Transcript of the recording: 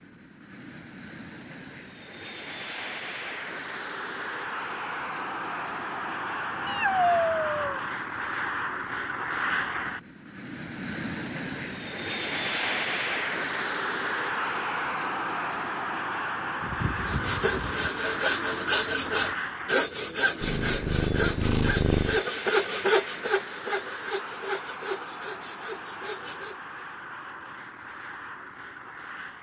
(no speech)